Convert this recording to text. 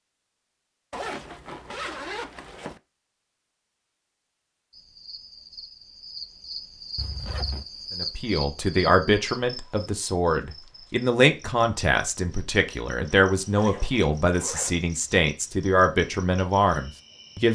An appeal to the arbitrament of the sword. In the late contest, in particular, there was no appeal by the seceding states to the arbitrament of arms.